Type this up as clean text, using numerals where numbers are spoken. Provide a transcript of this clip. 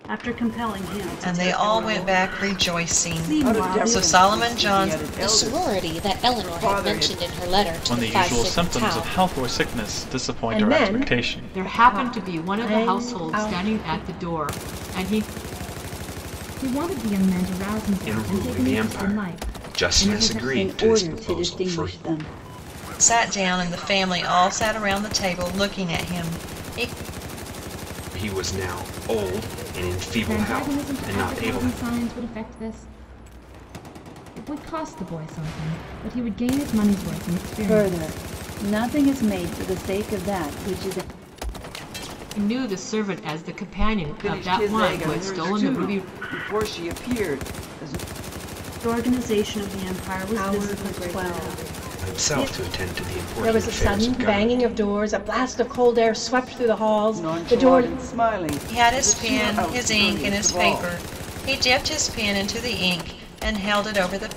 After compelling him, and they all went back rejoicing. So Solomon John, the sorority that Eleanor had mentioned in her letter to the usual symptoms of health or sickness disappoint our expectation. There happened to be one of the households standing at the door, and he wanted the young man to rouse himself and take an interest in life. Justinus agreed to this proposal. Sat down, and the family all sat around the table looking at him. He was now old and in feeble health, and not able to. Science would affect this. It would cost the boy something, but he would gain his money's worth in experience. Further, nothing is made for the sake of that which is. He knew the servant as the companion of that one who had stolen the ruby before she appeared. The organization of the Empire was visibly 12. Himself to attend to the important. There was a sudden banging of doors, a blast of cold air swept through the halls. The door smiling. He had his pen, his ink, and his paper. He dipped his pen into the ink and held it over the